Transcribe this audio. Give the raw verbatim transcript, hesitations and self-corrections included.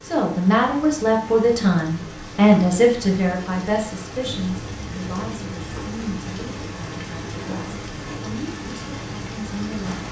So the matter was left for the time, and as if to verify Beth's suspicions, Eliza was seen to leave the cabin after dusk and meet Mister Hawkins in the lane.